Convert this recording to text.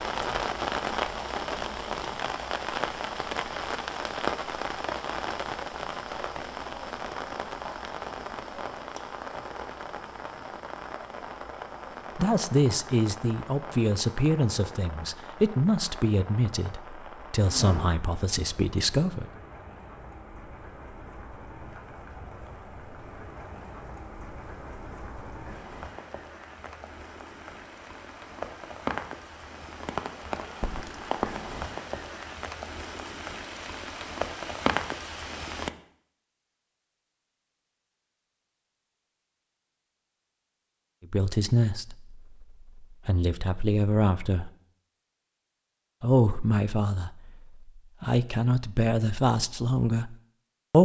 Thus this is the obvious appearance of things, it must be admitted, till some hypothesis be discovered. He built his nest and lived happily ever after. Oh, my father, I cannot bear the fasts longer.